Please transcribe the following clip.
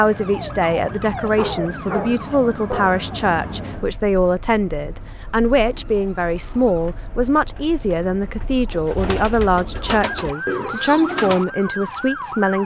hours of each day at the decorations for the beautiful little parish church which they all attended, and which, being very small, was much easier than the cathedral or the other large churches to transform into a sweet-smelling